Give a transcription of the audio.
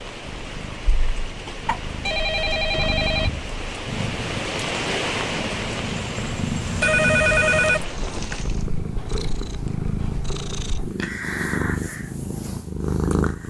(no speech)